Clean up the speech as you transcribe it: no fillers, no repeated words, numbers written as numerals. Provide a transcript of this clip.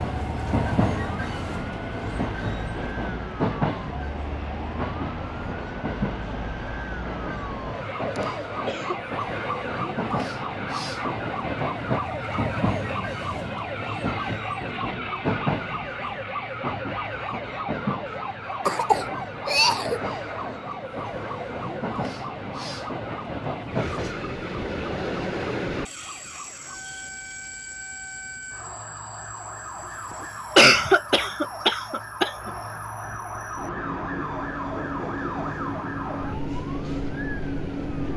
(no speech)